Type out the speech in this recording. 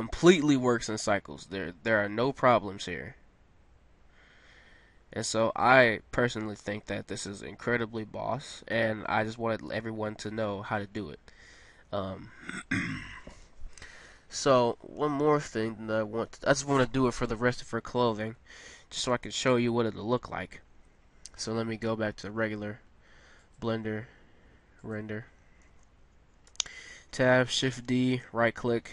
completely works in cycles. There are no problems here. And so I personally think that this is incredibly boss, and I just wanted everyone to know how to do it. So one more thing that I just want to do it for the rest of her clothing, just so I can show you what it'll look like. So let me go back to the regular Blender render. Tab, Shift D, right click,